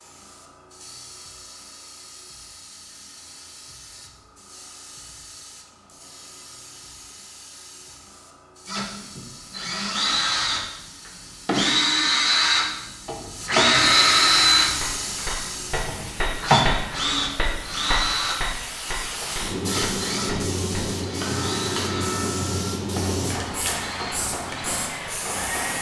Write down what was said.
(no speech)